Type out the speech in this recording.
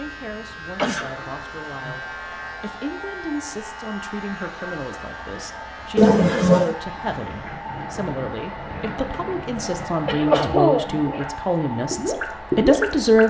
Harris once said of Oscar Wilde, "If England insists on treating her criminals like this, she doesn't deserve to have any." Similarly, if the public insists on being exposed to its columnists, it doesn't deserve